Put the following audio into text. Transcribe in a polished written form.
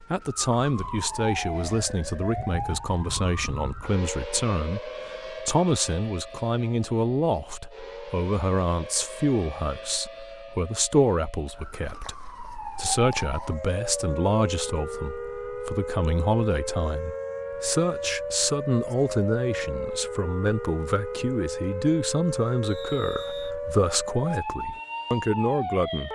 At the time that Eustacia was listening to the Rickmakers' conversation on Klim's return, Thomasin was climbing into a loft over her aunt's fuel house, where the store apples were kept, to search out the best and largest of them for the coming holiday time. Such sudden alternations from mental vacuity do sometimes occur, thus quietly. Drunkard nor glutton,